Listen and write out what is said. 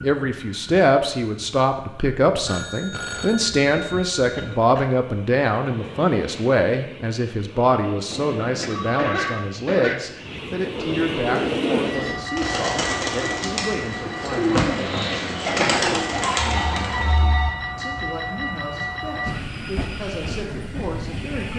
Every few steps, he would stop to pick up something, then stand for a second bobbing up and down in the funniest way, as if his body was so nicely balanced on his legs that it teetered back and forth on the seesaw. But he would wait until finally something like Newhouse's best, which, as I said before, is a very good